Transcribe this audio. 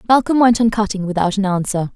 Malcolm went on cutting without an answer.